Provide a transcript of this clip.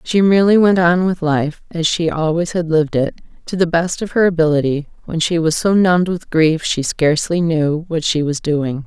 She merely went on with life as she always had lived it, to the best of her ability, when she was so numbed with grief she scarcely knew what she was doing.